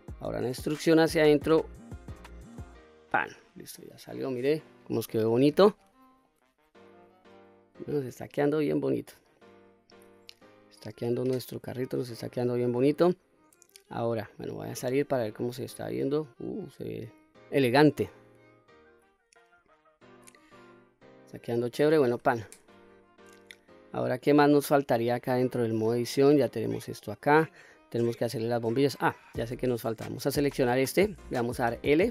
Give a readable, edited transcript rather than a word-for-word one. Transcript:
Ahora en la instrucción hacia adentro, pan, listo, ya salió, mire cómo nos quedó bonito. Nos está quedando bien bonito. Está quedando nuestro carrito, nos está quedando bien bonito. Ahora, bueno, voy a salir para ver cómo se está viendo. Se ve elegante. Está quedando chévere, bueno, pan. Ahora, ¿qué más nos faltaría acá dentro del modo edición? Ya tenemos esto acá. Tenemos que hacerle las bombillas. Ya sé que nos falta. Vamos a seleccionar este. Le vamos a dar L.